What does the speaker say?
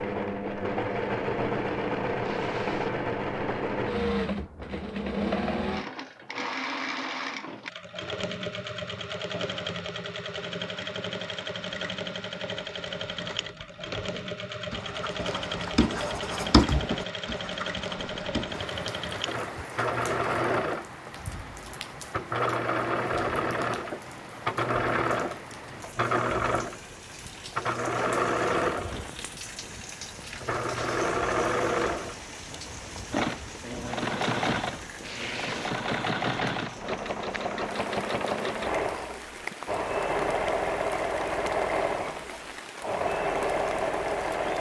(no speech)